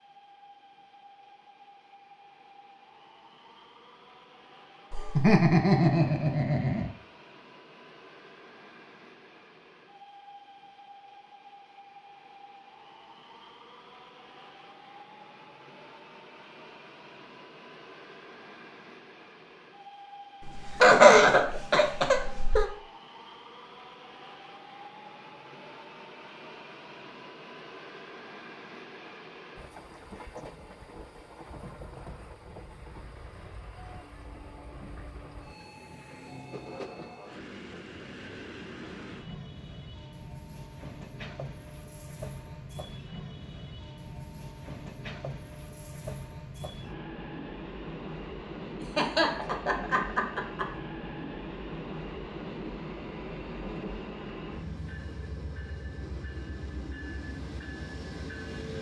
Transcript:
(no speech)